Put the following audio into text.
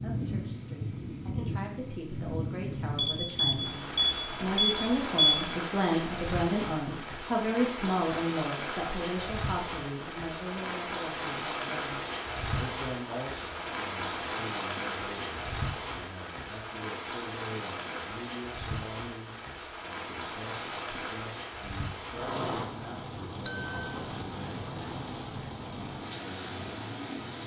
Up Church Street, I contrived to peep at the old gray tower where the chimes rang, and as we turned the corner, would glance at the Brandon Arms, how very small and low that palatial hostelry of my earlier recollections had grown. It's also changing very, very fast. We have an affluent survey of the immediate surroundings. You can just guess the footprints after the construction began.